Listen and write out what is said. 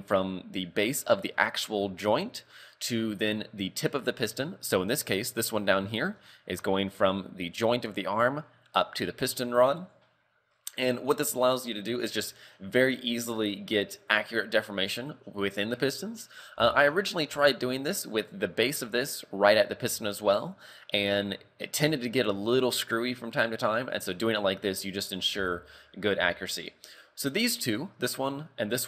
from the base of the actual joint to then the tip of the piston. So in this case, this one down here is going from the joint of the arm up to the piston rod. And what this allows you to do is just very easily get accurate deformation within the pistons. I originally tried doing this with the base of this right at the piston as well, and it tended to get a little screwy from time to time, and so doing it like this, you just ensure good accuracy. So these two, this one and this